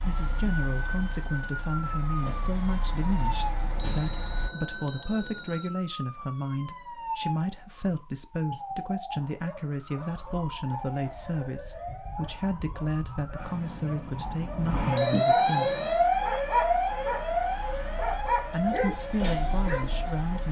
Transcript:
Mrs. General consequently found her means so much diminished that, but for the perfect regulation of her mind, she might have felt disposed to question the accuracy of that portion of the late service, which had declared that the commissary could take nothing away with him. An atmosphere of varnish round